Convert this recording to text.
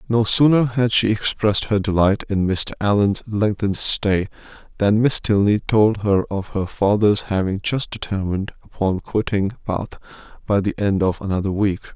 No sooner had she expressed her delight in Mr. Allen's lengthened stay than Miss Tilney told her of her father's having just determined upon quitting Bath by the end of another week.